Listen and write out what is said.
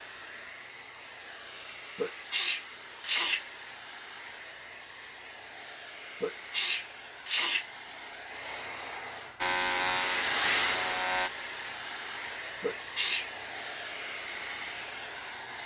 (no speech)